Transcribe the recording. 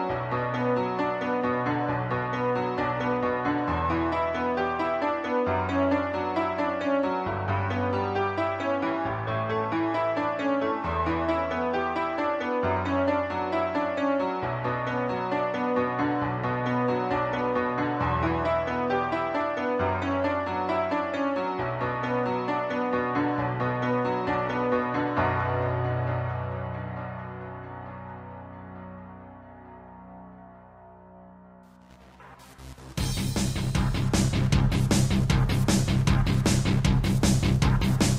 (no speech)